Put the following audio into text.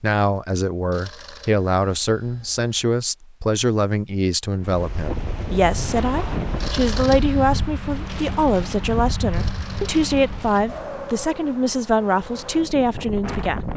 Now, as it were, he allowed a certain sensuous, pleasure-loving ease to envelop him. "Yes," said I. "She is the lady who asked me for the olives at your last dinner. Tuesday at 5, the second of Mrs. Van Raffles, Tuesday afternoons began.